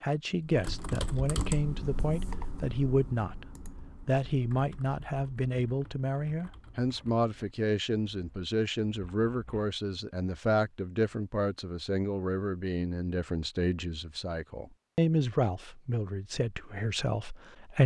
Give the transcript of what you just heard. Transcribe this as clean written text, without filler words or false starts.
had she guessed that when it came to the point that he would not, that he might not have been able to marry her? Hence modifications in positions of river courses and the fact of different parts of a single river being in different stages of cycle. "My name is Ralph," Mildred said to herself, and